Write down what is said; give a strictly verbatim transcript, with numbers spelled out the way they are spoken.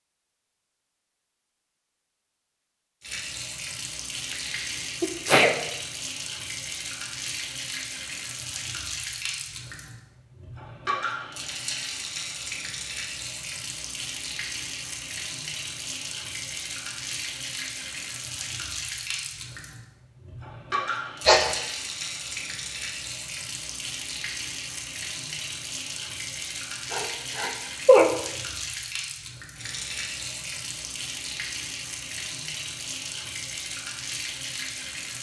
(no speech)